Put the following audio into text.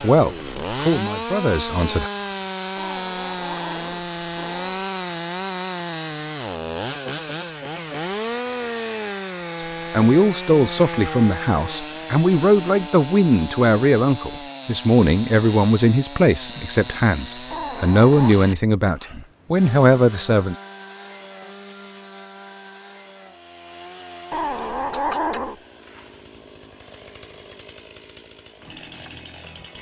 Well, all my brothers, answered and we all stole softly from the house, and we rode like the wind to our real uncle. This morning everyone was in his place, except Hans, and no one knew anything about him. When, however, the servants